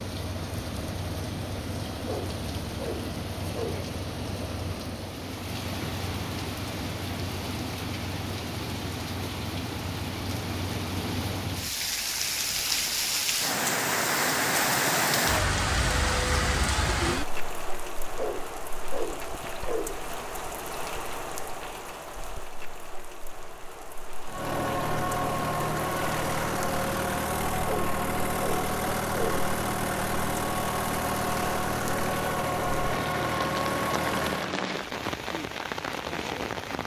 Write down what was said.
(no speech)